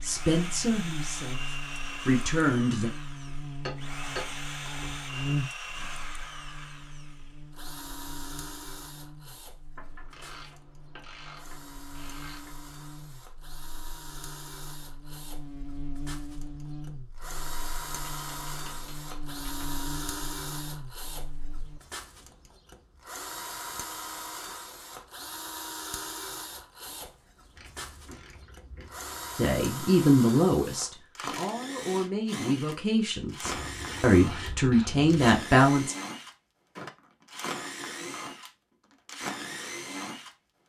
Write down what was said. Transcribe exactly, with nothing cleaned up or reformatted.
Spencer himself returned the... even the lowest, all or maybe vocations, to retain that balance.